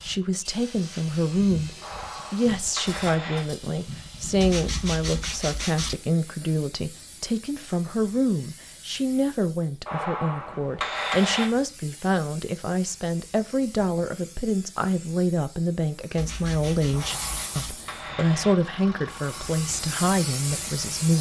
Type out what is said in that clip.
She was taken from her room. Yes, she cried vehemently, seeing my look of sarcastic incredulity. Taken from her room. She never went of her own accord, and she must be found if I spend every dollar of a pittance I have laid up in the bank against my old age. But I sort of hankered for a place to hide in that was as new